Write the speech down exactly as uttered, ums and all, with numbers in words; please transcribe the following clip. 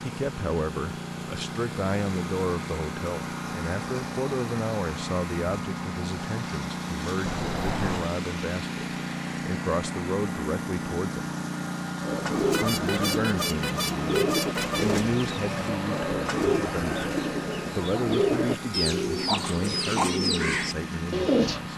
He kept, however, a strict eye on the door of the hotel, and after a quarter of an hour saw the object of his attentions emerge with fishing rod and basket, and cross the road directly towards him. Lady Byrne came and the news had to be retold to the letter was produced again, and she joined Carly in the excitement of the cause.